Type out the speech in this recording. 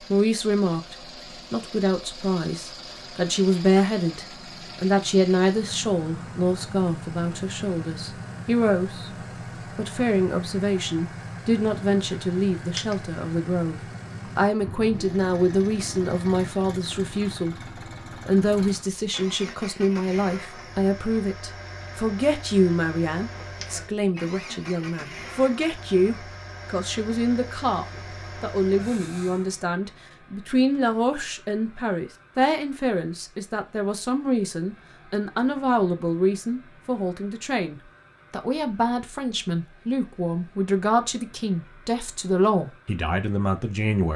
Maurice remarked, not without surprise, that she was bareheaded, and that she had neither shawl nor scarf about her shoulders. He rose, but fearing observation, did not venture to leave the shelter of the grove. I am acquainted now with the reason of my father's refusal, and though his decision should cost me my life, I approve it. "Forget you, Marianne!" exclaimed the wretched young man. "Forget you? 'Cause she was in the car, the only woman, you understand, between La Roche and Paris. Their inference is that there was some reason, an unavowable reason, for halting the train. That we are bad Frenchmen, lukewarm with regard to the king, deaf to the law." "He died in the month of January.